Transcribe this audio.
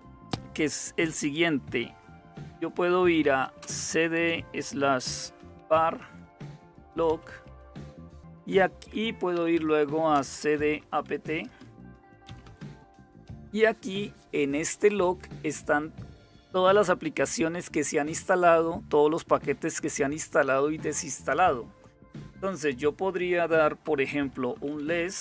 que es el siguiente. Yo puedo ir a cd/var log y aquí puedo ir luego a cd apt y aquí en este log están todas las aplicaciones que se han instalado, todos los paquetes que se han instalado y desinstalado. Entonces yo podría dar, por ejemplo, un less